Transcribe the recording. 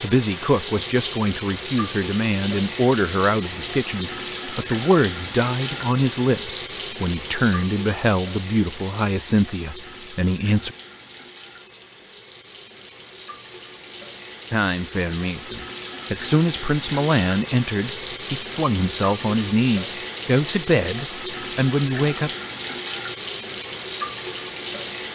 The busy cook was just going to refuse her demand and order her out of the kitchen, but the words died on his lips when he turned and beheld the beautiful Hyacinthia, and he answered, "Time, fair maiden." As soon as Prince Milan entered, he flung himself on his knees. "Go to bed, and when you wake up